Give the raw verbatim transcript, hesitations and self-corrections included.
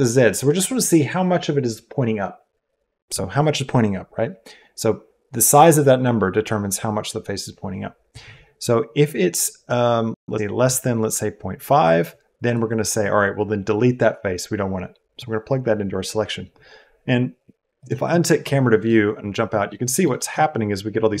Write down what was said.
Z. So we're just want to see how much of it is pointing up. So how much is pointing up, right? So the size of that number determines how much the face is pointing up. So if it's um, let's say less than, let's say zero point five, then we're going to say, all right, well then delete that face. We don't want it. So we're going to plug that into our selection. And if I untick camera to view and jump out, you can see what's happening is we get all these